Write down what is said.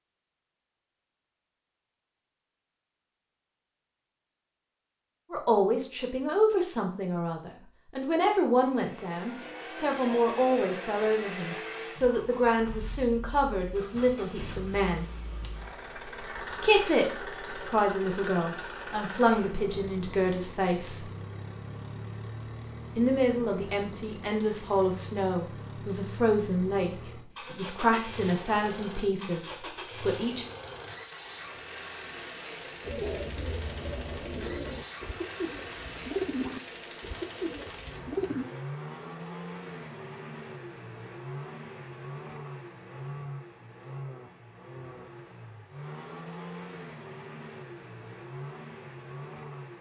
Were always tripping over something or other, and whenever one went down, several more always fell over him, so that the ground was soon covered with little heaps of men. "Kiss it!" cried the little girl, and flung the pigeon into Gerda's face. In the middle of the empty, endless hall of snow was a frozen lake. It was cracked in 1,000 pieces, but each